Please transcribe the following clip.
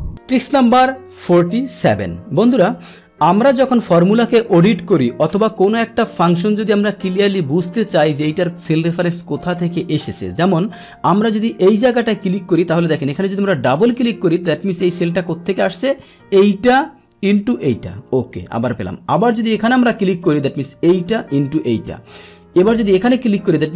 Tricks number 47 বন্ধুরা, আমরা যখন ফর্মুলাকে অডিট করি অথবা কোনো একটা ফাংশন যদি আমরা ক্লিয়ারলি বুঝতে চাই যে এইটার সেল রেফারেন্স কোথা থেকে এসেছে, যেমন আমরা যদি এই জায়গাটা ক্লিক করি তাহলে দেখেন এখানে যদি আমরা ডাবল ক্লিক করি দ্যাট মিনস এই সেলটা কোত্থেকে আসছে, এইটা ইন্টু এইটা। ওকে, আবার পেলাম। আবার যদি এখানে আমরা ক্লিক করি দ্যাট মিনস এইটা ইন্টু এইটা। এবার যদি এখানে ক্লিক করি দ্যাট